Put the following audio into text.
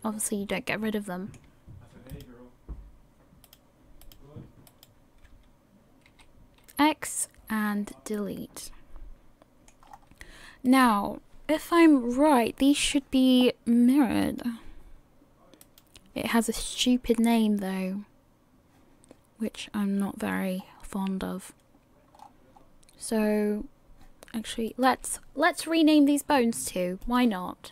Obviously you don't get rid of them. X and delete. Now, if I'm right, these should be mirrored. It has a stupid name though, which I'm not very fond of. So, actually, let's rename these bones too. Why not?